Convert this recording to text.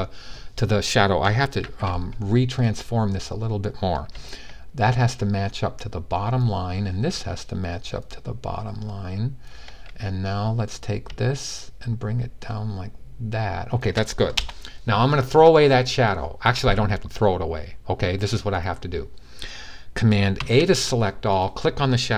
the shadow. I have to retransform this a little bit more. That has to match up to the bottom line, and this has to match up to the bottom line. And now let's take this and bring it down like that. Okay, that's good. Now I'm going to throw away that shadow. Actually, I don't have to throw it away. Okay, this is what I have to do. Command A to select all, click on the shadow.